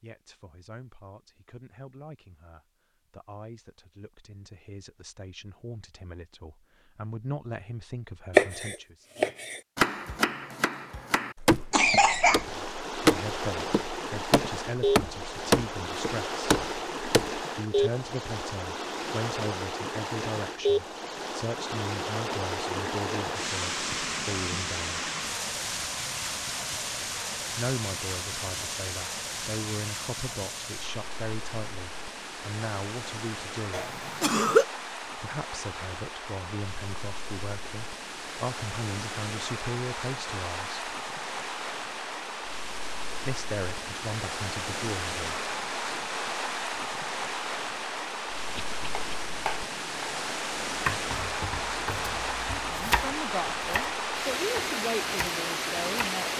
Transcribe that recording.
Yet, for his own part, he couldn't help liking her. The eyes that had looked into his at the station haunted him a little, and would not let him think of her contemptuously. He had felt her features eloquent of fatigue and distress. He returned to the plateau, went over it in every direction, searched among the high grass on the border of the forest, falling down. "No, my boy," replied the sailor. They were in a copper box which shut very tightly. "And now what are we to do?" "Perhaps," said Herbert, while he and Pencroft were working, "our companions have found a superior place to ours." Miss Derrick had run back into the drawing room. "From the doctor, but we have to wait for the war today, and that's